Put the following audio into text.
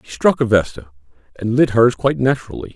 He struck a Vesta, and lit hers quite naturally.